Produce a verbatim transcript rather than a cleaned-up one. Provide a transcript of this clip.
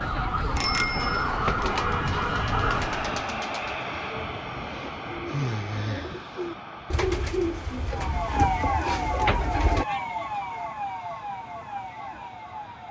(no speech)